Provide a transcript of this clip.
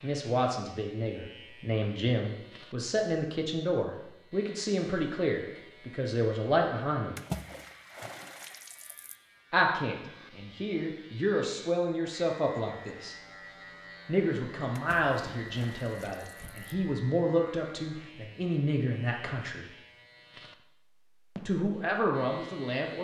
Miss Watson's big nigger, named Jim, was sitting in the kitchen door. We could see him pretty clear, because there was a light behind him. I can't, and here you're swelling yourself up like this. Niggers would come miles to hear Jim tell about it, and he was more looked up to than any nigger in that country. To whoever runs the lamp